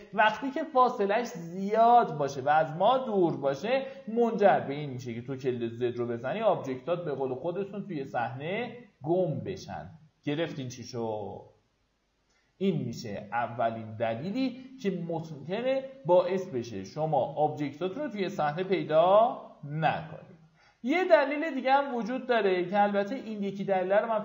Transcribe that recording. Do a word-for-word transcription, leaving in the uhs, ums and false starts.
وقتی که فاصلهش زیاد باشه و از ما دور باشه منجر به این میشه که تو کلید زد رو بزنی آبجکتات به قول خودشون توی صحنه گم بشن. گرفتین چی شو؟ این میشه اولین دلیلی که ممکنه باعث بشه شما آبجکتاتون رو توی صحنه پیدا نکنید. یه دلیل دیگه هم وجود داره که البته این یکی دلیل رو من